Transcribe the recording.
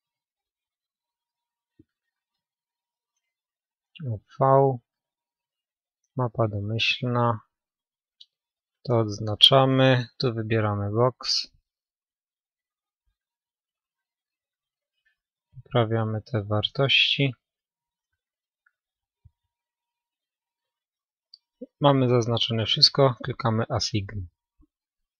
UV, mapa domyślna, to odznaczamy, tu wybieramy box, poprawiamy te wartości. Mamy zaznaczone wszystko, klikamy Assign.